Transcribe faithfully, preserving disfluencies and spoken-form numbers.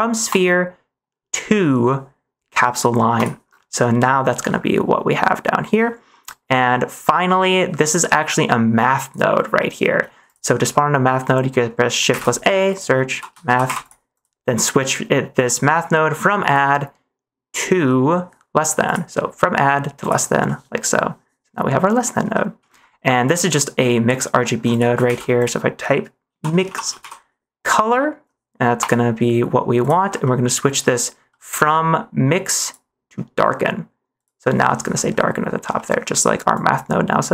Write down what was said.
from sphere to capsule line. So now that's going to be what we have down here. And finally, this is actually a math node right here. So to spawn a math node, you can press Shift plus A, search math, then switch it, this math node from add to less than. So from add to less than, like so. Now we have our less than node. And this is just a mix R G B node right here. So if I type mix color, that's going to be what we want. And we're going to switch this from mix to darken. So now it's going to say darken at the top there, just like our math node now says.